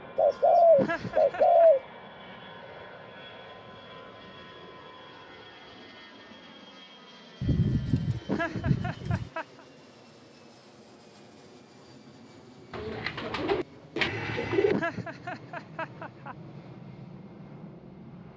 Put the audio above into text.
(no speech)